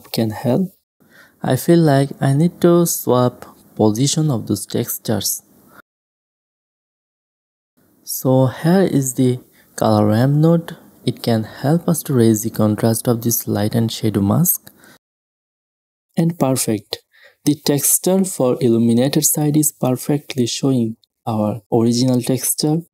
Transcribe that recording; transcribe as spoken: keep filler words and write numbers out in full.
can help. I feel like I need to swap position of those textures. So here is the color ramp node. It can help us to raise the contrast of this light and shadow mask. And perfect. The texture for illuminated side is perfectly showing our original texture.